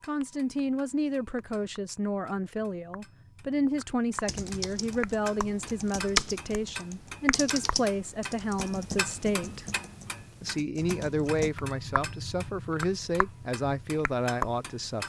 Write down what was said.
Constantine was neither precocious nor unfilial, but in his 22nd year he rebelled against his mother's dictation and took his place at the helm of the state. See any other way for myself to suffer for his sake, as I feel that I ought to suffer.